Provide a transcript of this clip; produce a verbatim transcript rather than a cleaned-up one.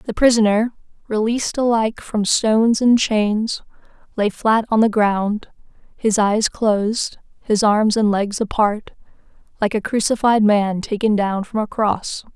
The prisoner, released alike from stones and chains, lay flat on the ground, his eyes closed, his arms and legs apart, like a crucified man taken down from a cross.